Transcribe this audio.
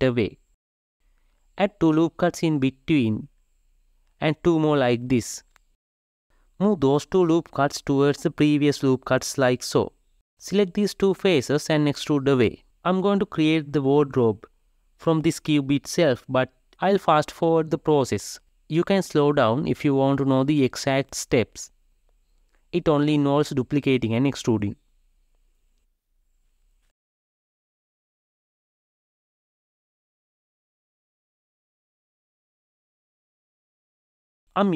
vector way. Add 2 loop cuts in between and 2 more like this. Move those 2 loop cuts towards the previous loop cuts like so. Select these 2 faces and extrude away. I'm going to create the wardrobe from this cube itself, but I'll fast forward the process. You can slow down if you want to know the exact steps. It only involves duplicating and extruding. I'm